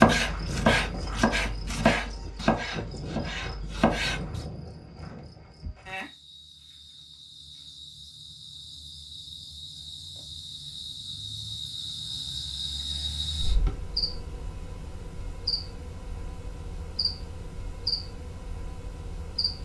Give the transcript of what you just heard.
(no speech)